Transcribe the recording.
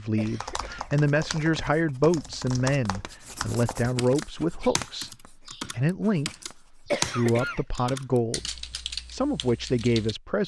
leave, and the messengers hired boats and men and let down ropes with hooks, and at length drew up the pot of gold, some of which they gave as presents